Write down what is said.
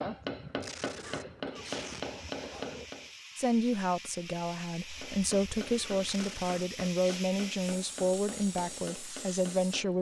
"Send you health," said Galahad, and so took his horse and departed, and rode many journeys forward and backward, as adventure would